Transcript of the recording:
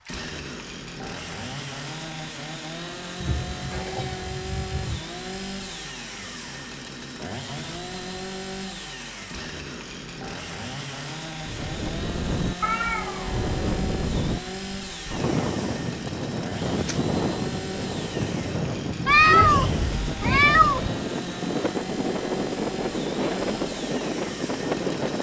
(no speech)